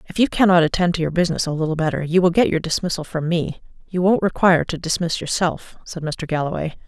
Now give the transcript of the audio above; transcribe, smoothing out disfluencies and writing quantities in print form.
If you cannot attend to your business a little better, you will get your dismissal from me. You won't require to dismiss yourself, said Mr. Galloway.